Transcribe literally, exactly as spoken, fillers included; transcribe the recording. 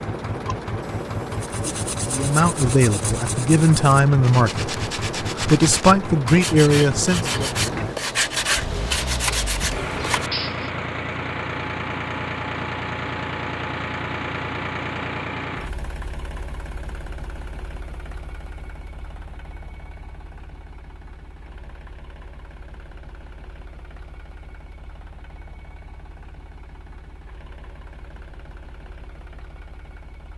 the amount available at the given time in the market. But despite the great area since